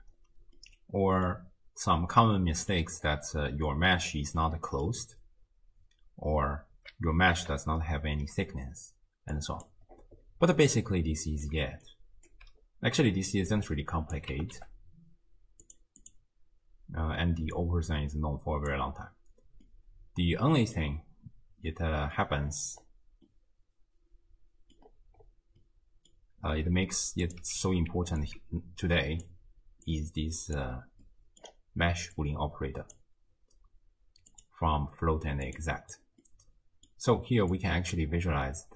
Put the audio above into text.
or some common mistakes that your mesh is not closed, or your mesh does not have any thickness, and so on. But basically this is it. Actually, this isn't really complicated, and the overdesign is known for a very long time. The only thing it happens, it makes it so important today, is this mesh boolean operator from float and exact. So here we can actually visualize